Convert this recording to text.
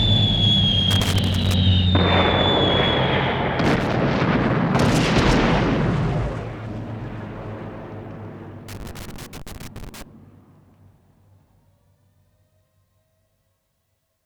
(no speech)